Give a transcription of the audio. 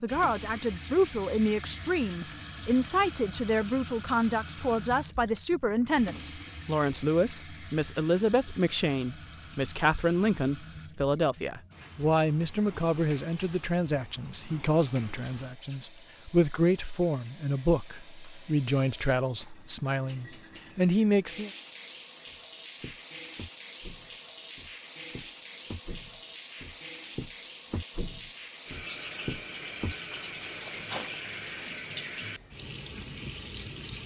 The guards acted brutal in the extreme, incited to their brutal conduct towards us by the superintendent. Lawrence Lewis, Miss Elizabeth McShane, Miss Catherine Lincoln, Philadelphia. Why, Mr. Micawber has entered the transactions, he calls them transactions, with great form in a book, rejoined Traddles, smiling, and he makes the...